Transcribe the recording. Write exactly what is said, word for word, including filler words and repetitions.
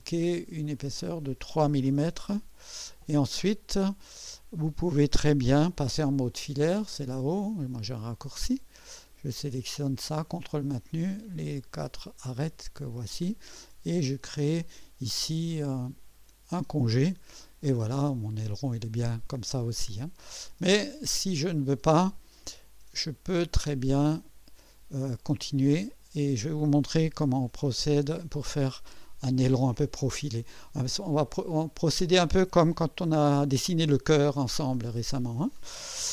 marqué une épaisseur de trois millimètres. Et ensuite, vous pouvez très bien passer en mode filaire, c'est là-haut, moi j'ai un raccourci. Je sélectionne ça, contrôle maintenu, les quatre arêtes que voici, et je crée ici euh, un congé. Et voilà, mon aileron il est bien comme ça aussi. Hein. Mais si je ne veux pas, je peux très bien euh, continuer et je vais vous montrer comment on procède pour faire un aileron un peu profilé. On va pro on procéder un peu comme quand on a dessiné le cœur ensemble récemment. Hein.